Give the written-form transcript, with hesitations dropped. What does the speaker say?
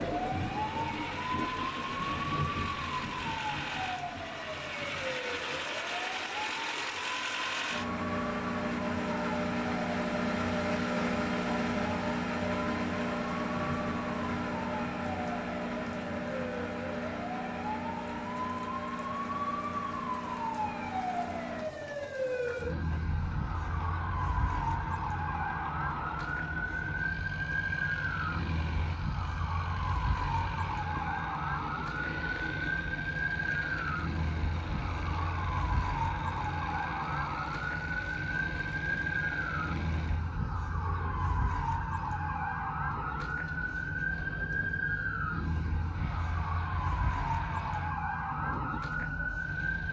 (no speech)